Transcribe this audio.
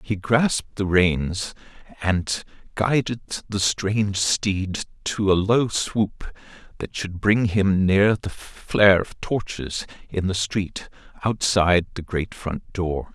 He grasped the reins and guided the strange steed to a low swoop that should bring him near the flare of torches in the street outside the great front door.